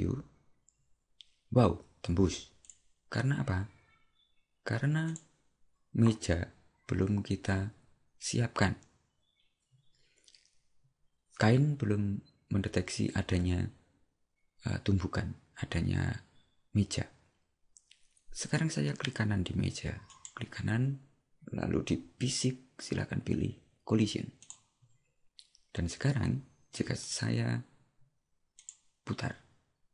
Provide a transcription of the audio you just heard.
Wow, tembus. Karena apa? Karena meja belum kita siapkan. Kain belum mendeteksi adanya tumbukan, adanya meja. Sekarang saya klik kanan di meja, klik kanan, lalu di basic silakan pilih collision. Dan sekarang jika saya putar,